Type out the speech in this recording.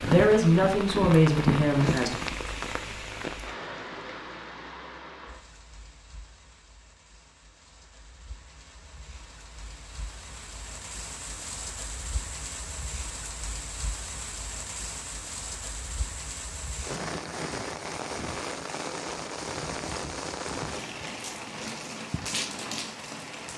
There is nothing so amazing to him as...